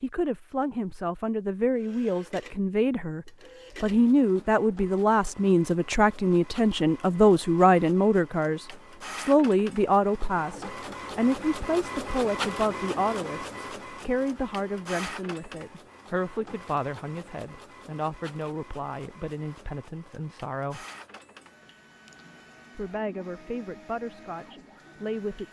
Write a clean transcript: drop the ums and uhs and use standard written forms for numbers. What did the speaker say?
He could have flung himself under the very wheels that conveyed her, but he knew that would be the last means of attracting the attention of those who ride in motor cars. Slowly the auto passed, and if we placed the poet above the autoists, carried the heart of Remsen with it. Her afflicted father hung his head, and offered no reply but in his penitence and sorrow. Her bag of her favorite butterscotch lay with its